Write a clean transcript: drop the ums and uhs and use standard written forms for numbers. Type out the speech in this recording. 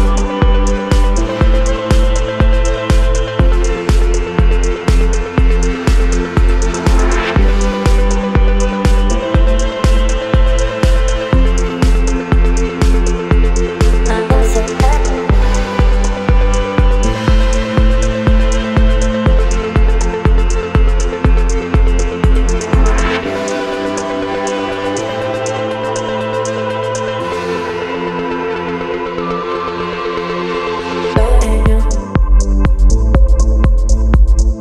(no speech)